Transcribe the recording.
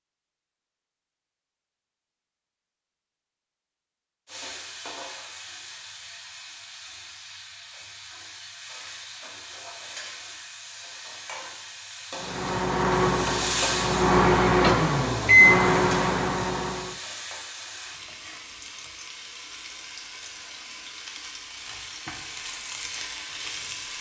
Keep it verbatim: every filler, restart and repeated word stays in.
(no speech)